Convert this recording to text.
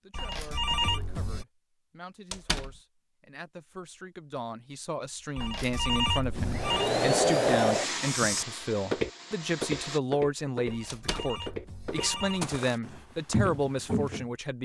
The traveler, having recovered, mounted his horse, and at the first streak of dawn he saw a stream dancing in front of him, and stooped down and drank his fill. The gypsy to the lords and ladies of the court, explaining to them the terrible misfortune which had